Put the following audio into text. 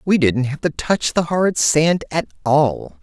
We didn't have to touch the hard sand at all.